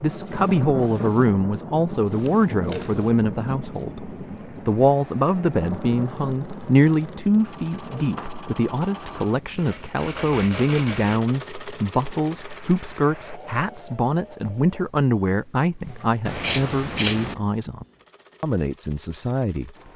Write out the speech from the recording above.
This cubbyhole of a room was also the wardrobe for the women of the household, the walls above the bed being hung nearly 2 feet deep with the oddest collection of calico and gingham gowns, buckles, hoop skirts, hats, bonnets, and winter underwear I think I have ever laid eyes on. Dominates in society.